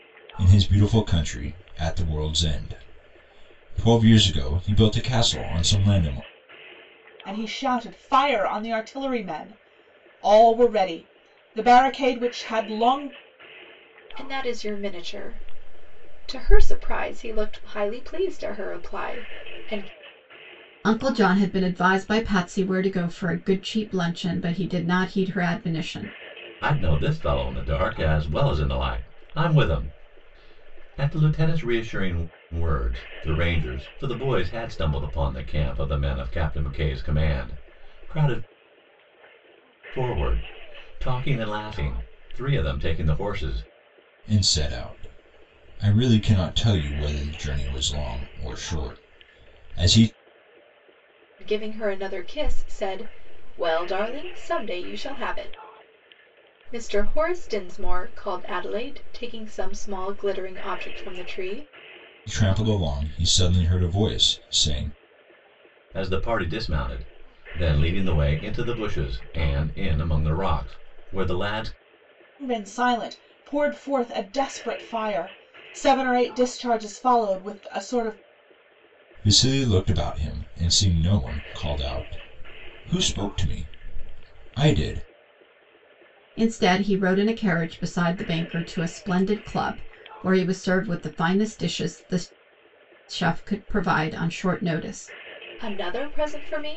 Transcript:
in his beautiful country at the world's end. 12 years ago he built a castle on some land, and he shouted fire on the artillerymen. All were ready. The barricade which had long... And that is your miniature. To her surprise, he looked highly pleased at her reply, and Uncle John had been advised by Patsy where to go for a good cheap luncheon, but he did not heed her admonition. I'd know this fellow in the dark as well as in the light. I'm with him. At the lieutenant's reassuring words, the Rangers, for the boys had stumbled upon the camp of the men of Captain McKay's command, crowded forward, talking and laughing, 3 of them taking the horses, and set out. I really cannot tell you whether the journey was long or short. As he, giving her another kiss, said, "Well, darling, someday you shall have it." Mr. Horace Dinsmore called Adelaide, taking some small glittering object from the tree. He trampled along. He suddenly heard a voice saying, as the party dismounted, then leading the way into the bushes and in among the rocks, where the lads, been silent, poured forth a desperate fire. 7 or 8 discharges followed with a sort of... Vasily looked about him, and seeing no one, called out, "Who spoke to me?" "I did." Instead, he rode in a carriage beside the banker to a splendid club, where he was served with the finest dishes the chef could provide on short notice. "Another present for me?"